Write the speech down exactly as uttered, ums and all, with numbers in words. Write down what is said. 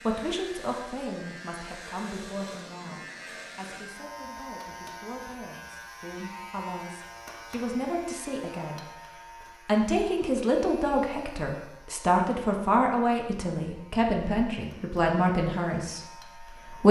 What visions of fame must have come before him now, as he said goodbye to his poor parents, whom, alas, he was never to see again, and taking his little dog Hector, started for far-away Italy. Cabin Pantry, replied Martin Harris.